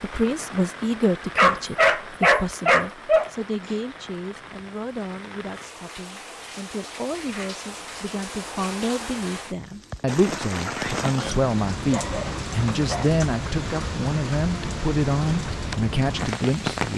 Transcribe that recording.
The prince was eager to catch it, if possible, so they gave chase and rode on without stopping, until all the horses began to founder beneath them. I booked them to unswell my feet, and just then I took up one of them to put it on, and I catched a glimpse of